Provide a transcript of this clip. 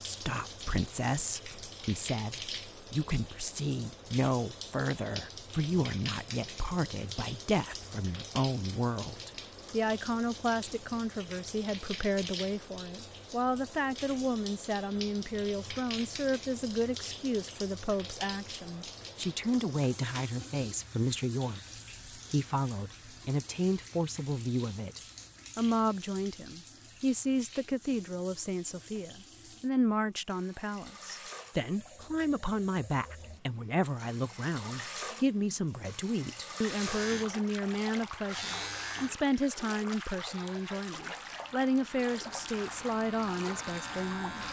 "Stop, Princess," he said. "You can proceed no further, for you are not yet parted by death from your own world." The iconoclastic controversy had prepared the way for it, while the fact that a woman sat on the imperial throne served as a good excuse for the Pope's action. She turned away to hide her face from Mr. York. He followed and obtained forcible view of it. A mob joined him. He seized the Cathedral of St. Sophia and then marched on the palace. "Then climb upon my back, and whenever I look round, give me some bread to eat." The emperor was a mere man of pleasure, and spent his time in personal enjoyment, letting affairs of state slide on as best they might.